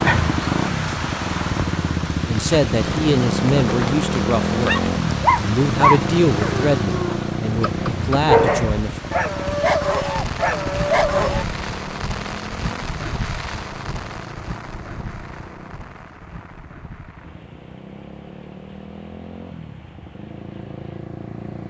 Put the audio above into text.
and said that he and his men were used to rough work, and knew how to deal with red men, and would be glad to join the fight.